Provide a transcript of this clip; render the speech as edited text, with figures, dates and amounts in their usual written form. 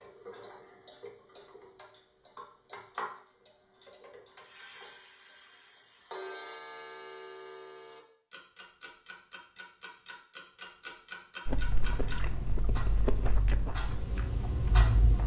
(no speech)